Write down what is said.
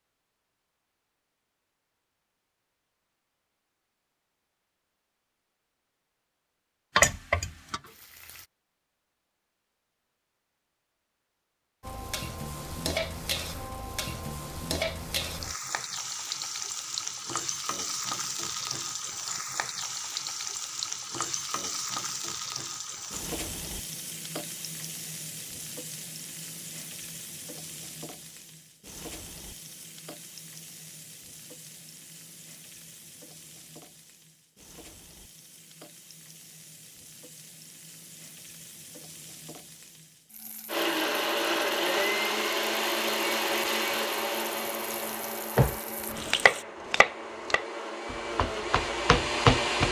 (no speech)